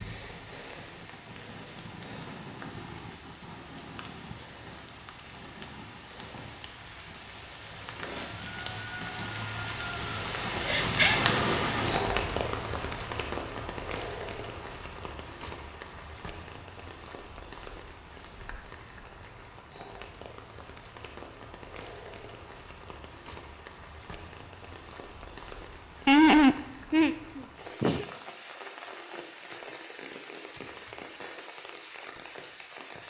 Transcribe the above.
(no speech)